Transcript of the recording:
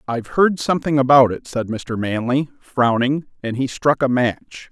"I've heard something about it," said Mr. Manley, frowning, and he struck a match.